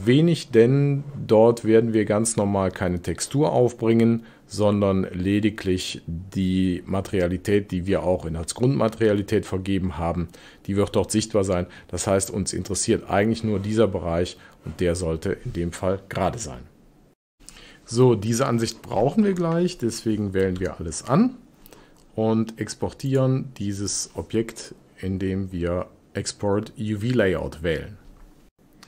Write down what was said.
Wenig, denn dort werden wir ganz normal keine Textur aufbringen, sondern lediglich die Materialität, die wir auch als Grundmaterialität vergeben haben, die wird dort sichtbar sein. Das heißt, uns interessiert eigentlich nur dieser Bereich und der sollte in dem Fall gerade sein. So, diese Ansicht brauchen wir gleich, deswegen wählen wir alles an und exportieren dieses Objekt, indem wir Export UV Layout wählen.